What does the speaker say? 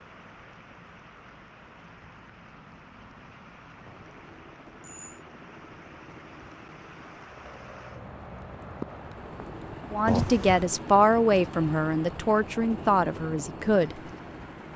Wanted to get as far away from her and the torturing thought of her as he could.